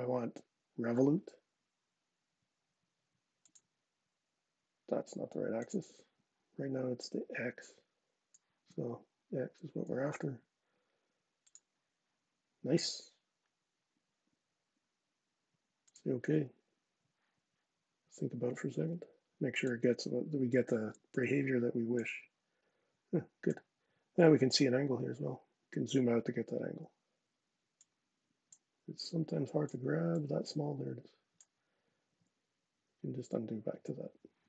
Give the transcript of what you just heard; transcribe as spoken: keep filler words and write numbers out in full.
I want Revolut. That's not the right axis. Right now it's the X. So X is what we're after. Nice. Say okay. Think about it for a second. Make sure it gets that we get the behavior that we wish. Huh, good. Now we can see an angle here as well. We can zoom out to get that angle. It's sometimes hard to grab that small. There it is. You can just undo back to that.